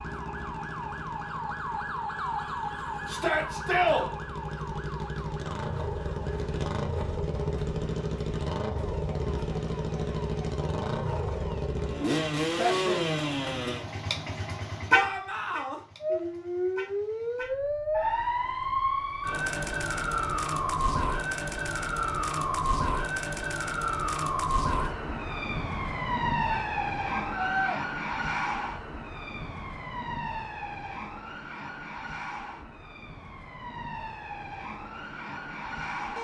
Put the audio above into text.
Stand still!